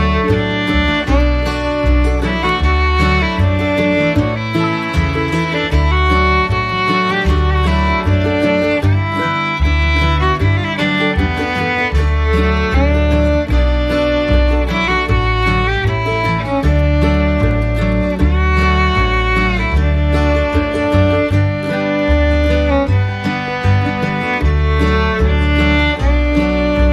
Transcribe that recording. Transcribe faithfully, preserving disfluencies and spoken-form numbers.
(no speech)